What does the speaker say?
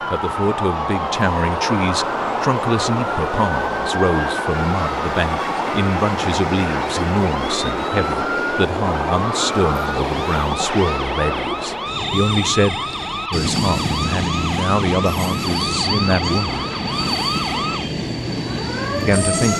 At the foot of big towering trees, trunkless nipa palms rose from the mud of the bank in bunches of leaves enormous and heavy that hung unstirring over the brown swirl of eddies. He only said, "There's half a man in you now, the other half is in that woman." I began to think